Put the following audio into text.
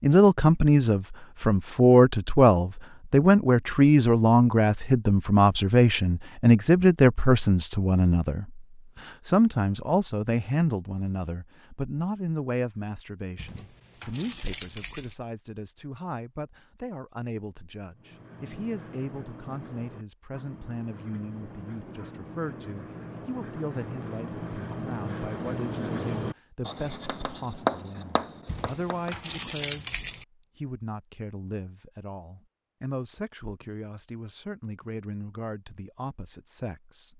In little companies of from 4 to 12, they went where trees or long grass hid them from observation, and exhibited their persons to one another. Sometimes also they handled one another, but not in the way of masturbation. The newspapers have criticized it as too high, but they are unable to judge. If he is able to consummate his present plan of union with the youth just referred to, he will feel that his life has been crowned by what is for him the best possible end. Otherwise, he declares, he would not care to live at all. Emo's sexual curiosity was certainly greater in regard to the opposite sex.